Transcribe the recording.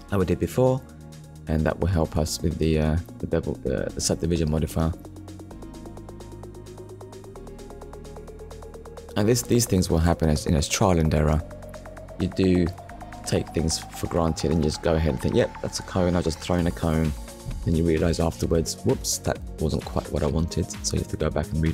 like we did before, and that will help us with the subdivision modifier. And these things will happen as trial and error. You do take things for granted and you just go ahead and think, yep, that's a cone, I'll just throw in a cone. Then you realize afterwards, whoops, that wasn't quite what I wanted. So you have to go back and